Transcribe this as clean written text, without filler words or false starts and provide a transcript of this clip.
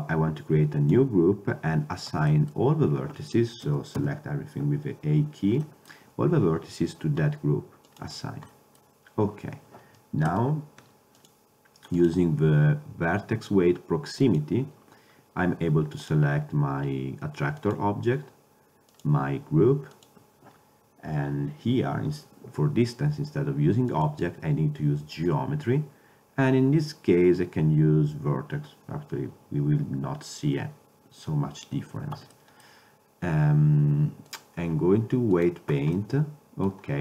I want to create a new group and assign all the vertices, so select everything with the A key, all the vertices to that group, assign. Okay, now using the vertex weight proximity, I'm able to select my attractor object, my group, and here for distance, instead of using object, I need to use geometry, and in this case I can use vertex. Actually, we will not see so much difference. I'm going to weight paint. Okay,